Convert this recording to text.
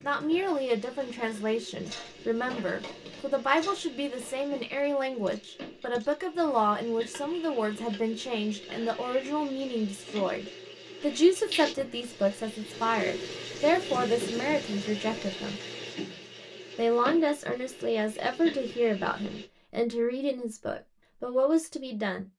not merely a different translation. Remember, for the Bible should be the same in every language, but a book of the law in which some of the words had been changed and the original meaning destroyed. The Jews accepted these books as inspired, therefore the Samaritans rejected them. They longed as earnestly as ever to hear about him, and to read in his book. But what was to be done?